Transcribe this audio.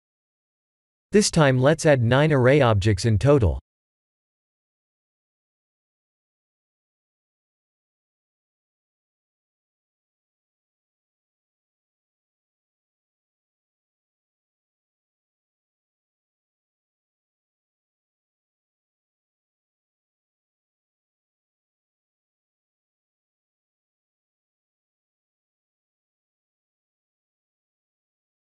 This time let's add 9 array objects in total.